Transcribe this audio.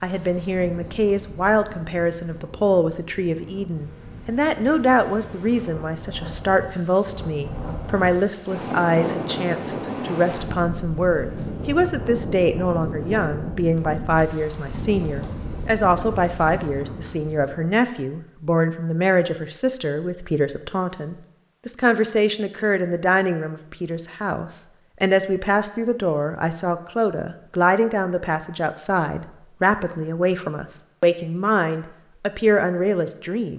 I had been hearing Mackay's wild comparison of the pole with the tree of Eden, and that no doubt was the reason why such a start convulsed me, for my listless eyes had chanced to rest upon some words. He was at this date no longer young, being by 5 years my senior, as also by 5 years the senior of her nephew, born from the marriage of her sister with Peters of Taunton. This conversation occurred in the dining-room of Peters' house, and as we passed through the door, I saw Clodagh gliding down the passage outside, rapidly away from us. Waking mind, a pure unrealist dream.